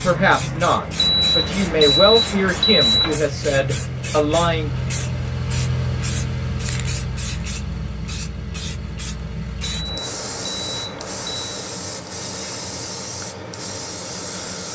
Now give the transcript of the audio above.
Perhaps not, but you may well fear him who has said, a lying...